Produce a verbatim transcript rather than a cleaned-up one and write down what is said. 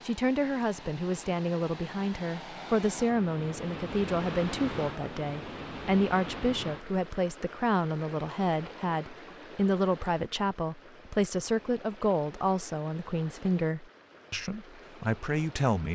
She turned to her husband, who was standing a little behind her, for the ceremonies in the cathedral had been twofold that day, and the archbishop, who had placed the crown on the little head, had, in the little private chapel, placed a circlet of gold also on the queen's finger. "I pray you tell me,"